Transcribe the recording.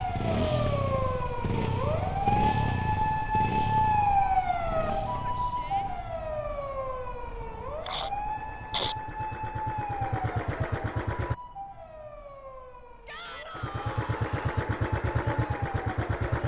(no speech)